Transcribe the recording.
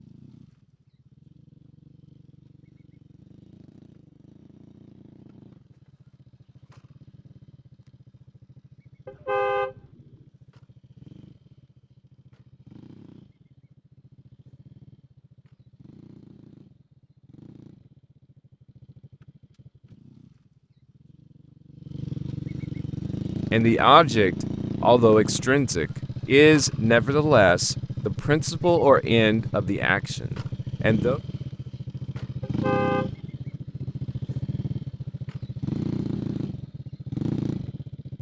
And the object, although extrinsic, is nevertheless the principle or end of the action, and though